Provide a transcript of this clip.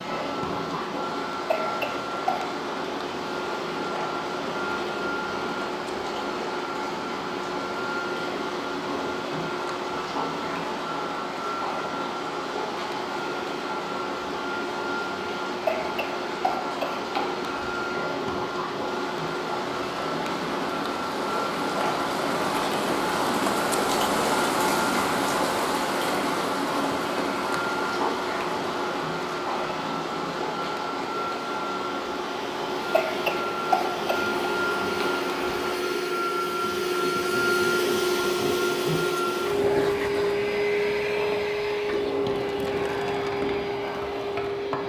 (no speech)